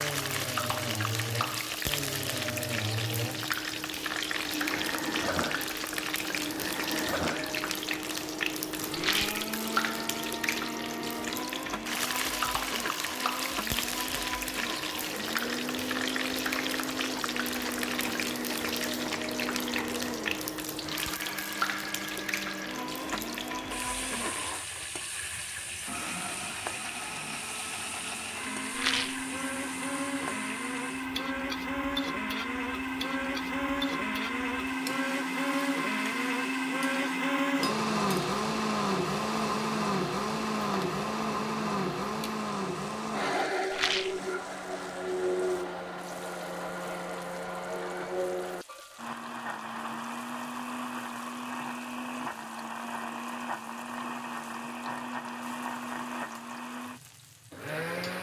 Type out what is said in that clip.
(no speech)